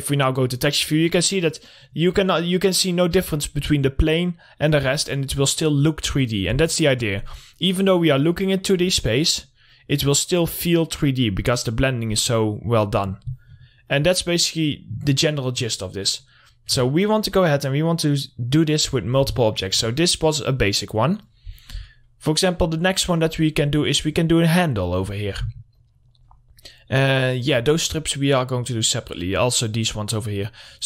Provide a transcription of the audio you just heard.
If we now go to text view, you can see that you can see no difference between the plane and the rest, and it will still look 3D. And that's the idea. Even though we are looking in 2D space, it will still feel 3D because the blending is so well done. And that's basically the general gist of this. So we want to go ahead and we want to do this with multiple objects. So this was a basic one. For example, the next one that we can do is we can do a handle over here. Yeah, those strips we are going to do separately. Also these ones over here.